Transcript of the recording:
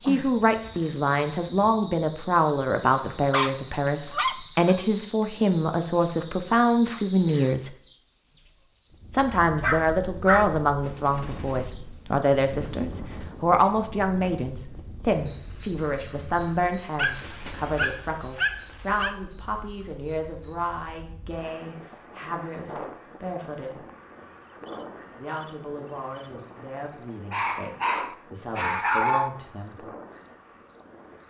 He who writes these lines has long been a prowler about the barriers of Paris, and it is for him a source of profound souvenirs. Sometimes there are little girls among the throngs of boys, or they their sisters, who are almost young maidens, thin, feverish, with sunburnt hands, covered with freckles, round with poppies and ears of rye, gay, haggard, barefooted. The outer boulevard is their breathing space. The southern belong to them.